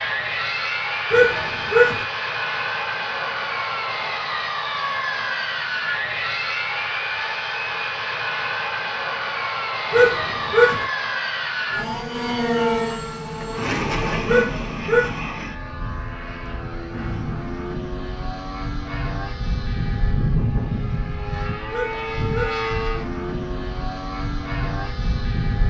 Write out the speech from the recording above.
(no speech)